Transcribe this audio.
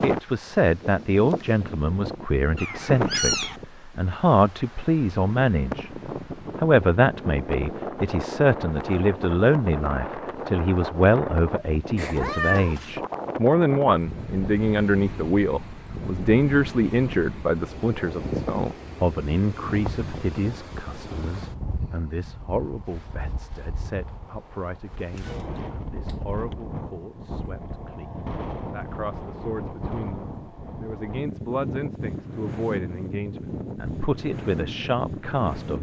It was said that the old gentleman was queer and eccentric, and hard to please or manage. However that may be, it is certain that he lived a lonely life till he was well over 80 years of age. More than one, in digging underneath the wheel, was dangerously injured by the splinters of the stone. Of an increase of hideous customers, and this horrible bedstead set upright again, and this horrible court swept clean. That crossed the swords between them. There was against blood's instincts to avoid an engagement, and put it with a sharp cast of